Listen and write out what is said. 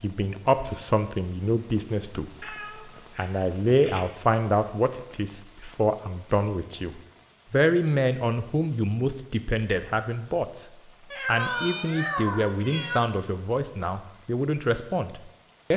You've been up to something you know business to, and I lay I'll find out what it is before I'm done with you. Very men on whom you most depended haven't bought, and even if they were within sound of your voice now, they wouldn't respond.